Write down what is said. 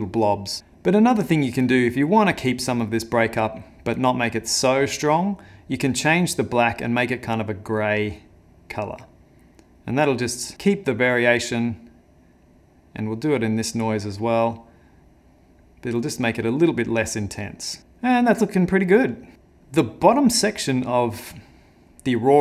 blobs. But another thing you can do if you want to keep some of this breakup but not make it so strong, you can change the black and make it kind of a grey color. And that'll just keep the variation, and we'll do it in this noise as well. But it'll just make it a little bit less intense. And that's looking pretty good. The bottom section of the raw